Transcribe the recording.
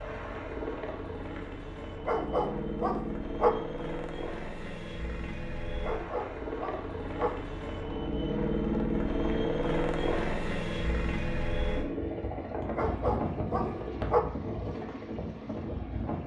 (no speech)